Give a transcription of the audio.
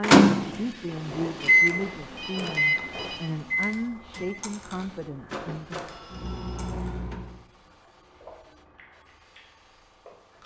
deeply imbued with religious feeling and an unshaken confidence in God.